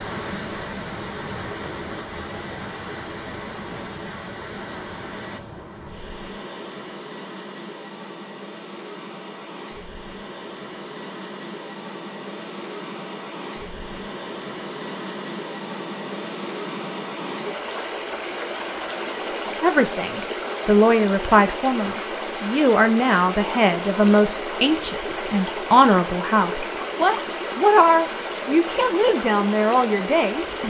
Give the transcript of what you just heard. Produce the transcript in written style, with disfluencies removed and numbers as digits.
Everything, the lawyer replied formally. You are now the head of a most ancient and honorable house. What are... You can't live down there all your days.